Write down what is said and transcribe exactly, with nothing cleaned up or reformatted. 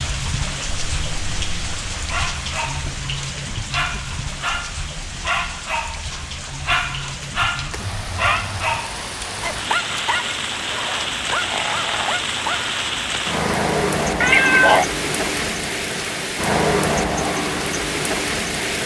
(no speech)